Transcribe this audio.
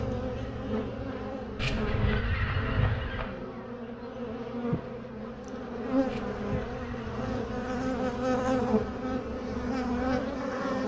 (no speech)